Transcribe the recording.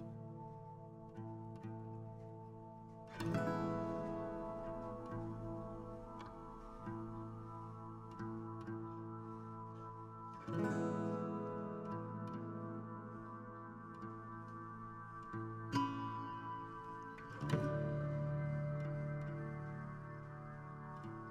(no speech)